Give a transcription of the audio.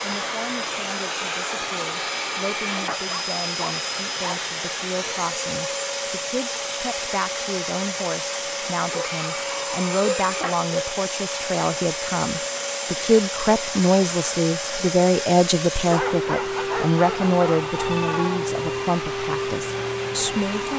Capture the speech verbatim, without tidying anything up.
When the former standards had disappeared, loping his big gun down the steep banks of the Frio crossing, the Kid crept back to his own horse, mounted him, and rode back along the tortuous trail he had come. The Kid crept noiselessly to the very edge of the pear thicket and reconnoitered between the leaves of a clump of cactus. "Schmake